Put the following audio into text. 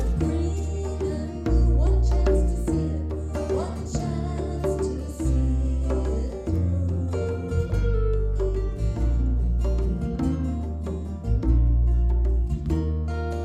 (no speech)